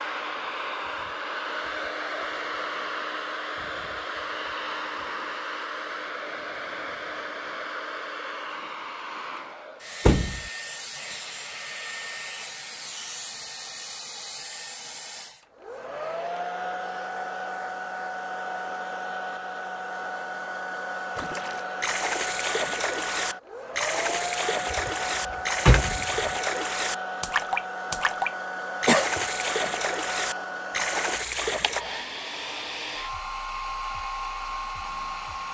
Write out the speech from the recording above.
(no speech)